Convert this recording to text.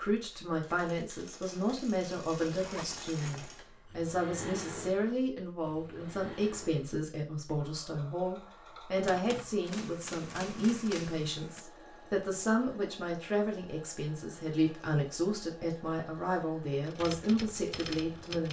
approach to my finances was not a matter of indifference to me, as I was necessarily involved in some expenses at Osbaldistone Hall, and I had seen with some uneasy impatience that the sum which my travelling expenses had left unexhausted at my arrival there was imperceptibly diminishing.